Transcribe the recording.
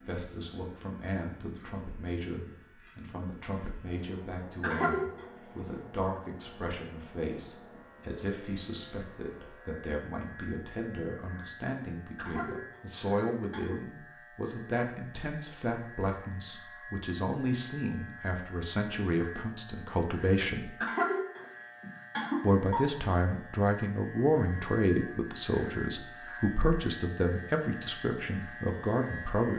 Festus looked from Anne to the trumpet major, and from the trumpet major back to Anne, with a dark expression of face, as if he suspected that there might be a tender understanding between them. The soil within was of that intense fat blackness which is only seen after a century of constant cultivation, for by this time driving a roaring trade with the soldiers, who purchased of them every description of garden produce.